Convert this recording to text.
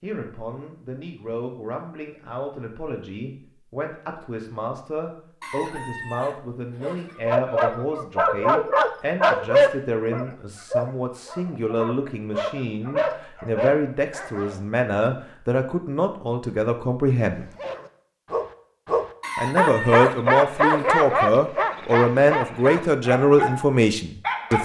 Hereupon the negro, grumbling out an apology, went up to his master, opened his mouth with the knowing air of a horse jockey, and adjusted therein a somewhat singular-looking machine in a very dexterous manner that I could not altogether comprehend. I never heard a more fluent talker or a man of greater general information.